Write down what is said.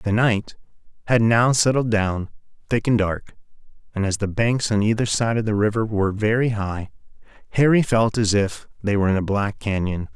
The night had now settled down thick and dark, and as the banks on either side of the river were very high, Harry felt as if they were in a black canyon